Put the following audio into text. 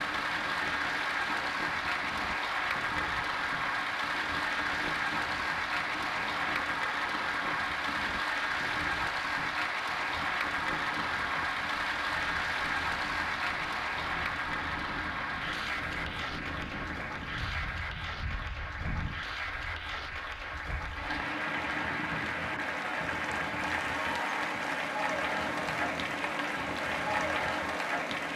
(no speech)